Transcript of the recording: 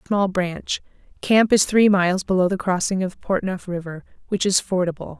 small branch. Camp is 3 miles below the crossing of Portneuf River, which is fordable.